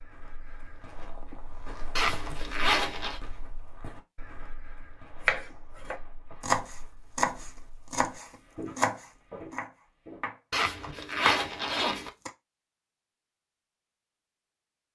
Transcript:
(no speech)